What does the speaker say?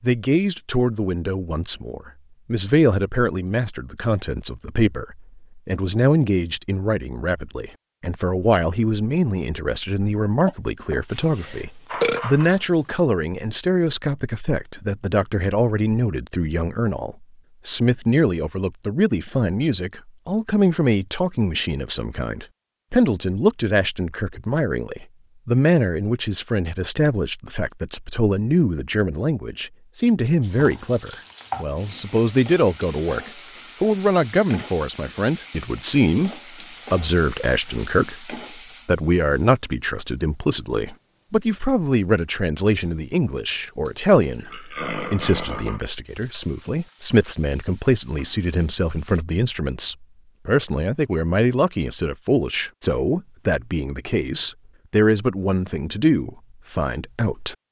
They gazed toward the window once more. Miss Vale had apparently mastered the contents of the paper, and was now engaged in writing rapidly, and for a while he was mainly interested in the remarkably clear photography, the natural coloring and stereoscopic effect that the doctor had already noted through young Ernol. Smith nearly overlooked the really fine music, all coming from a talking machine of some kind. Pendleton looked at Ashton-Kirk admiringly. The manner in which his friend had established the fact that Spatola knew the German language seemed to him very clever. Well, suppose they did all go to work. Who would run our government for us, my friend? It would seem, observed Ashton-Kirk, that we are not to be trusted implicitly. But you've probably read a translation in the English or Italian, insisted the investigator smoothly. Smith's man complacently seated himself in front of the instruments. Personally, I think we are mighty lucky instead of foolish. So, that being the case, there is but one thing to do: find out.